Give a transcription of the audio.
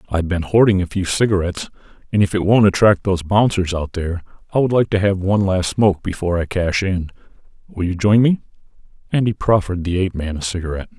I've been hoarding a few cigarettes, and if it won't attract those bouncers out there, I would like to have one last smoke before I cash in. Will you join me?" And he proffered the ape man a cigarette.